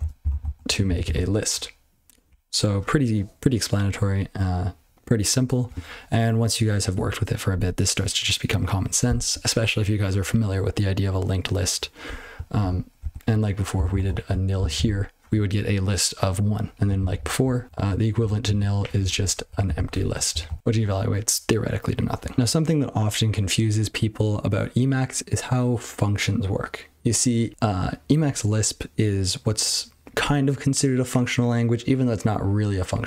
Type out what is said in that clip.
to make a list. So pretty explanatory, pretty simple. And once you guys have worked with it for a bit, this starts to just become common sense, especially if you guys are familiar with the idea of a linked list. And like before, if we did a nil here, we would get a list of 1. And then like before, the equivalent to nil is just an empty list, which evaluates theoretically to nothing. Now, something that often confuses people about Emacs is how functions work. You see, Emacs Lisp is what's kind of considered a functional language, even though it's not really a functional